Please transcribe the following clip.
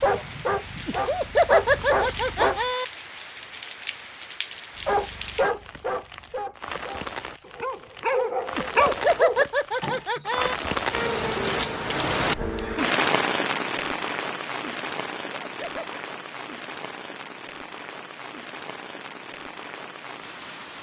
(no speech)